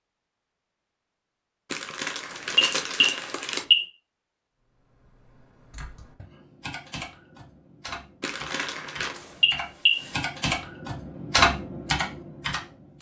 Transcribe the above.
(no speech)